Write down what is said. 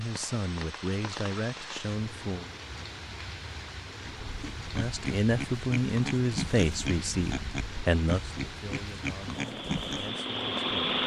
His sun with rays direct shone full. Cast ineffably into his face recede, and thus fulfill the